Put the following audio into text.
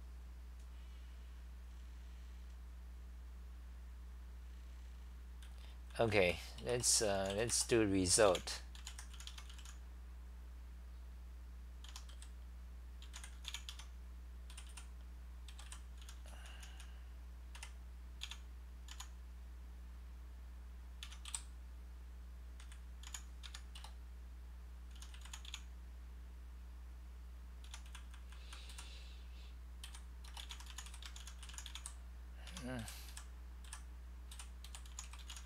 Okay, let's do result.